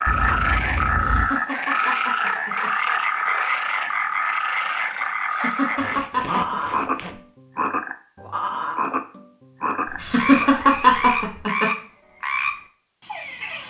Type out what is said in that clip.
Quack.